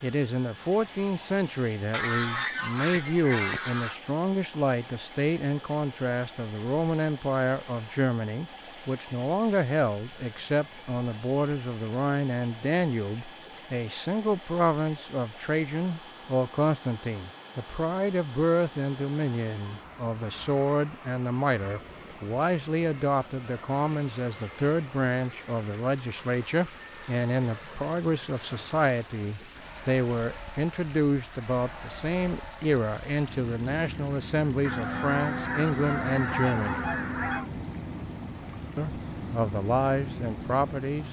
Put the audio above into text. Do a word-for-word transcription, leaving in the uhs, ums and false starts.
It is in the fourteenth century that we may view in the strongest light the state and contrast of the Roman empire of Germany, which no longer held, except on the borders of the Rhine and Danube, a single province of Trajan or Constantine. The pride of birth and dominion, of the sword and the mitre, wisely adopted the commons as the third branch of the legislature, and in the progress of society they were introduced about the same era into the national assemblies of France, England, and Germany. Of the lives and properties